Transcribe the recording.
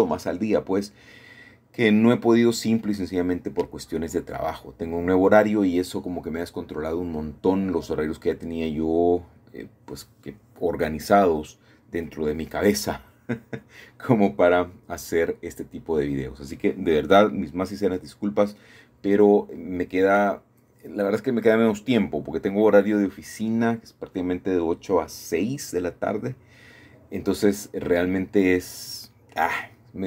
más al día, pues, que no he podido simple y sencillamente por cuestiones de trabajo. Tengo un nuevo horario y eso como que me ha descontrolado un montón los horarios que ya tenía yo pues que organizados dentro de mi cabeza como para hacer este tipo de videos. Así que de verdad mis más sinceras disculpas, pero la verdad es que me queda menos tiempo porque tengo horario de oficina, que es prácticamente de 8 a 6 de la tarde. Entonces realmente es